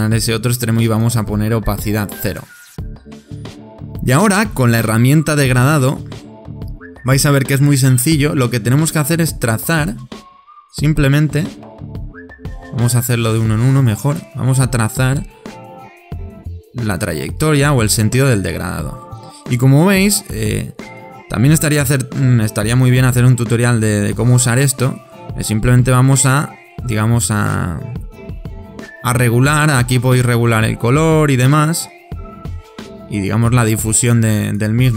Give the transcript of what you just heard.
En ese otro extremo y vamos a poner opacidad 0. Y ahora, con la herramienta degradado, vais a ver que es muy sencillo. Lo que tenemos que hacer es trazar, simplemente, vamos a hacerlo de uno en uno mejor, vamos a trazar la trayectoria o el sentido del degradado. Y como veis, también estaría muy bien hacer un tutorial de cómo usar esto. Simplemente vamos a, digamos, a regular. Aquí podéis regular el color y demás. Y digamos la difusión del mismo.